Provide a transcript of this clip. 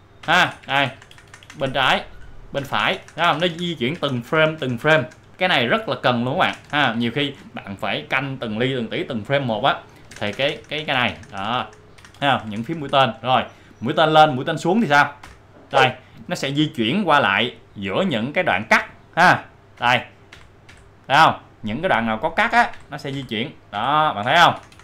ha. Đây, bên trái, bên phải, thấy không? Nó di chuyển từng frame. Cái này rất là cần luôn các bạn ha. Nhiều khi bạn phải canh từng ly từng tí từng frame một á, thì cái này đó, thấy không? Những phím mũi tên. Rồi mũi tên lên, mũi tên xuống thì sao? Đây, nó sẽ di chuyển qua lại giữa những cái đoạn cắt ha. Đây, thấy không? Những cái đoạn nào có cắt á, nó sẽ di chuyển đó, bạn thấy không?